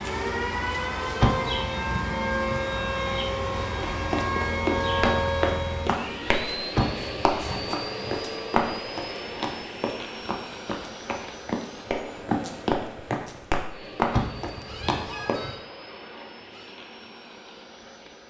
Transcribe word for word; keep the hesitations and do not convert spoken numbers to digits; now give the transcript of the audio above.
(no speech)